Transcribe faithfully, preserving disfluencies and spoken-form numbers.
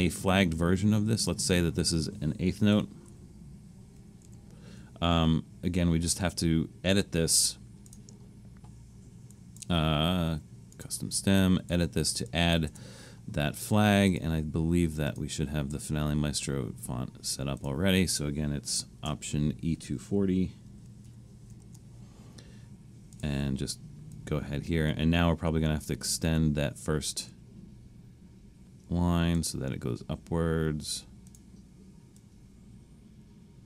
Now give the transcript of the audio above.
a flagged version of this. Let's say that this is an eighth note. Um, again, we just have to edit this, uh, custom stem, edit this to add that flag, and I believe that we should have the Finale Maestro font set up already. So again, it's Option E two forty, and just go ahead here, and now we're probably going to have to extend that first line so that it goes upwards.